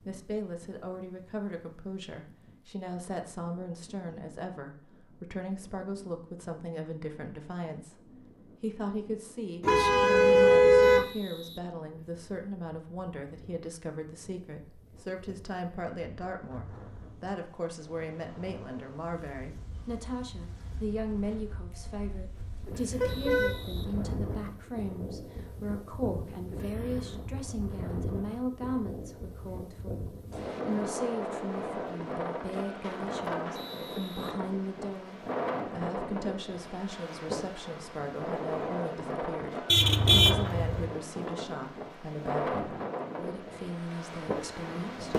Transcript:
Miss Bayliss had already recovered her composure. She now sat somber and stern as ever, returning Spargo's look with something of indifferent defiance. He thought he could see that she here was battling with a certain amount of wonder that he had discovered the secret. Served his time partly at Dartmoor. That, of course, is where he met Maitland or Marbury. Natasha, the young Melyukov's favorite, disappeared with them into the back rooms, where a cork and various dressing gowns and male garments were called for, and received from the footman their bare girlish arms from behind the door. A half-contemptuous fashion of his reception of Spargo had now wholly disappeared. He was a man who had received a shock, and a bad one. What feelings they experienced?